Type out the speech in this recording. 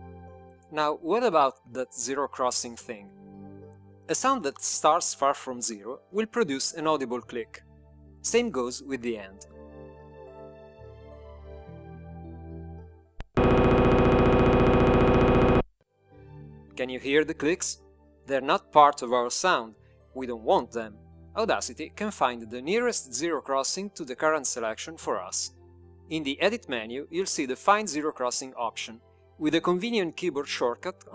Now, what about that zero crossing thing? A sound that starts far from zero will produce an audible click. Same goes with the end. Can you hear the clicks? They're not part of our sound. We don't want them. Audacity can find the nearest zero crossing to the current selection for us. In the Edit menu, you'll see the Find Zero Crossing option, with a convenient keyboard shortcut